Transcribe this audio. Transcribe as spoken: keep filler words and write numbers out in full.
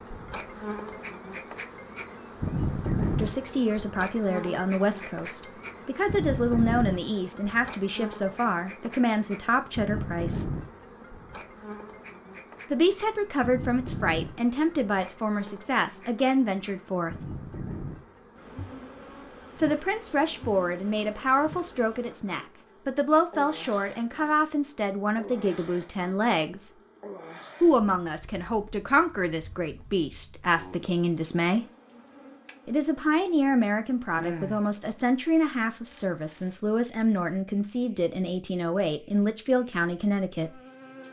After sixty years of popularity on the West Coast, because it is little known in the East and has to be shipped so far, it commands the top cheddar price. The beast had recovered from its fright and, tempted by its former success, again ventured forth. So the prince rushed forward and made a powerful stroke at its neck, but the blow fell short and cut off instead one of the Gigaboo's ten legs. "Who among us can hope to conquer this great beast?" asked the king in dismay. It is a pioneer American product with almost a century and a half of service since Lewis M. Norton conceived it in eighteen oh eight in Litchfield County, Connecticut.